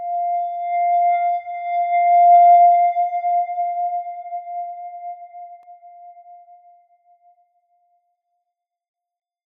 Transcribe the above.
(no speech)